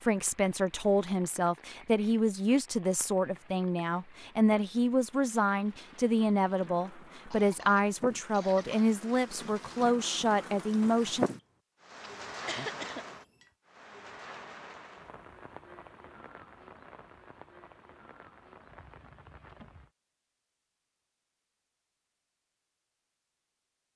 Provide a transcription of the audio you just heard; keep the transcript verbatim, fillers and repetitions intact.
Frank Spencer told himself that he was used to this sort of thing now, and that he was resigned to the inevitable. But his eyes were troubled, and his lips were closed shut as emotion...